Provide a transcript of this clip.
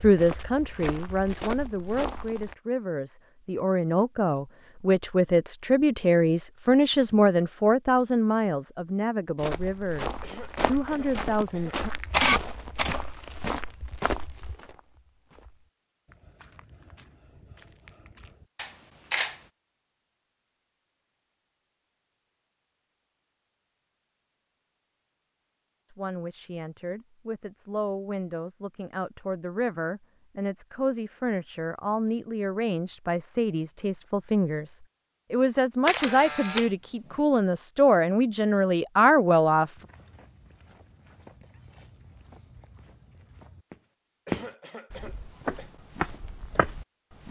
Through this country runs one of the world's greatest rivers, the Orinoco, which with its tributaries furnishes more than 4,000 miles of navigable rivers, 200,000 one which she entered, with its low windows looking out toward the river, and its cozy furniture all neatly arranged by Sadie's tasteful fingers. It was as much as I could do to keep cool in the store, and we generally are well off.